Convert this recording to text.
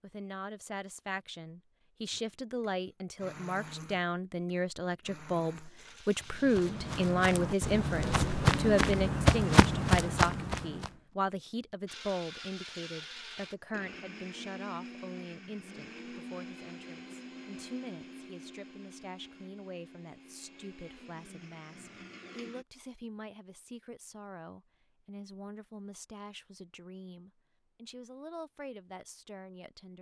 With a nod of satisfaction, he shifted the light until it marked down the nearest electric bulb, which proved, in line with his inference, to have been extinguished by the socket key, while the heat of its bulb indicated that the current had been shut off only an instant before his entrance. In 2 minutes, he had stripped the mustache clean away from that stupid, flaccid mask. He looked as if he might have a secret sorrow, and his wonderful mustache was a dream, and she was a little afraid of that stern yet tender